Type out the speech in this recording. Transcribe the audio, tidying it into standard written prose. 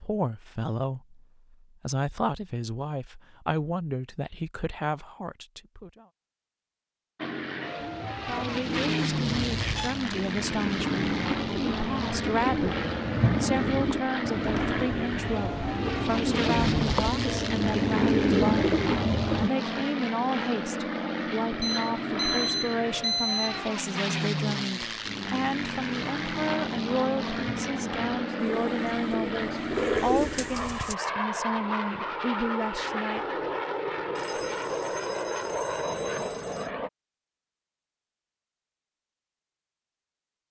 Poor fellow! As I thought of his wife, I wondered that he could have heart to put out. While we gazed in the extremity of astonishment, he passed rapidly, several turns of the 3-inch rope, first around his box and then around his body. They came in all haste, wiping off the perspiration from their faces as they journeyed, and from the emperor and royal princes down to the ordinary nobles, all took an interest in the ceremony we blessed tonight.